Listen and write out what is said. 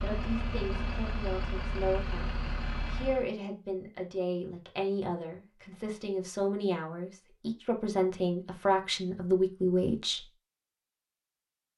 But these days, Cornhill takes no account. Here it had been a day like any other, consisting of so many hours, each representing a fraction of the weekly wage.